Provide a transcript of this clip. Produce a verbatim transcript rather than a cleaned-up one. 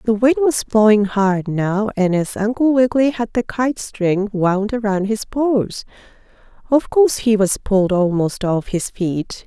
The wind was blowing hard now, and as Uncle Wiggily had the kite string wound around his paws. Of course he was pulled almost off his feet,